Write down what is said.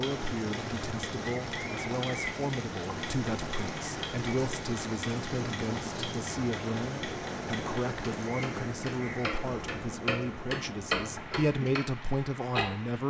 appear detestable as well as formidable to that prince, and whilst his resentment against the see of Rome had corrected one considerable part of his early prejudices, he had made it a point of honour never